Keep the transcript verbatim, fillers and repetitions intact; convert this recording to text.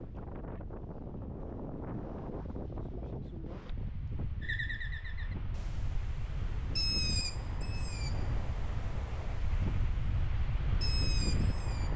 Was machst denn du morgen?